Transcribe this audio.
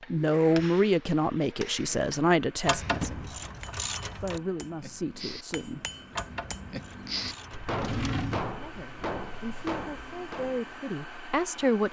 No, Maria cannot make it, she says, and I detest messing. But I really must see to it soon. And she was so very pretty. Asked her what